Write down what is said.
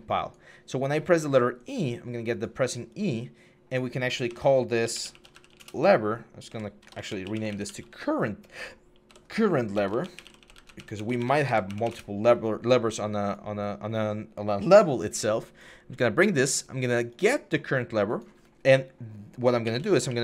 pile. So when I press the letter E, I'm going to get the pressing E, and we can actually call this lever. I'm just going to actually rename this to current lever, because we might have multiple levers on a level itself. I'm going to bring this, I'm going to get the current lever, and what I'm going to do is I'm going